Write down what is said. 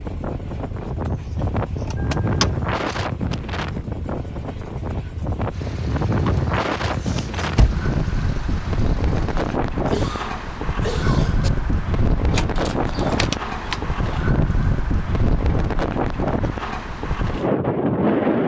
(no speech)